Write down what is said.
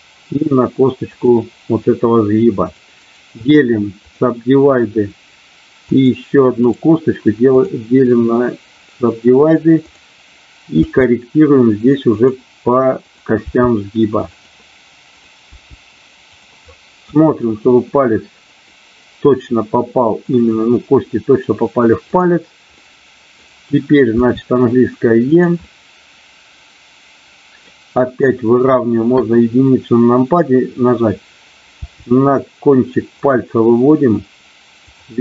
и на косточку вот этого сгиба. Делим сабдивайды и еще одну косточку делим на сабдивайды и корректируем здесь уже по костям сгиба. Смотрим, чтобы палец точно попал, именно кости точно попали в палец. Теперь, значит, английская Е. Опять выравниваем, можно единицу на нампаде нажать. На кончик пальца выводим.